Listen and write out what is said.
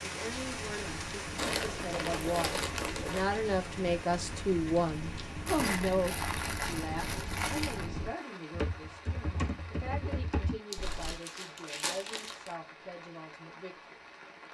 Above water. Not enough to make us 2-1. Oh no, he laughed. I know he's starting to work this too. The fact that he continued to fight us would be a legend south of pledge an ultimate victory.